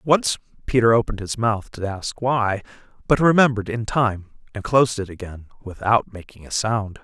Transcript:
Once Peter opened his mouth to ask why, but remembered in time and closed it again without making a sound.